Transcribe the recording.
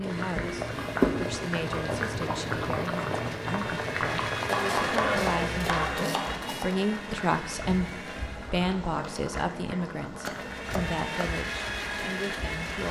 new house, which the Major insisted should be very handsome and comfortable, but was becoming alive and active, bringing the trucks and bandboxes of the immigrants from that village, and with them the